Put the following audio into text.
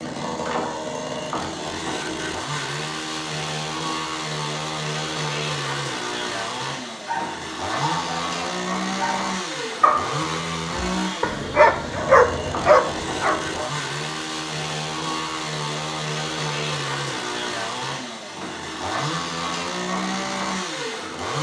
(no speech)